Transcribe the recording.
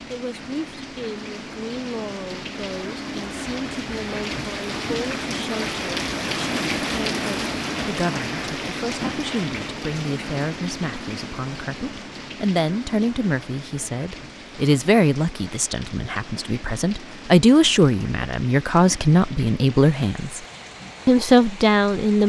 It was roofed in with green laurel groves and seemed to be meant for a hole to shelter the governor took the first opportunity to bring the affair of Miss Matthews upon the carpet, and then, turning to Murphy, he said, "It is very lucky this gentleman happens to be present. I do assure you, madam, your cause cannot be in abler hands." Himself down in the